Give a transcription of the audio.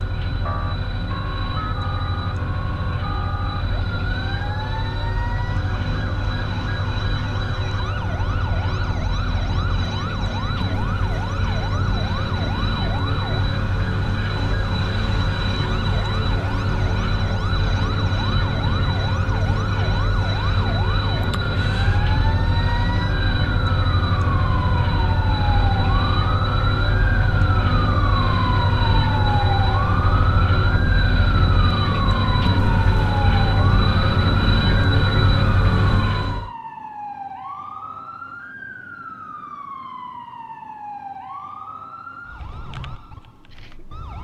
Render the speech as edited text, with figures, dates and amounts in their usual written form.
(no speech)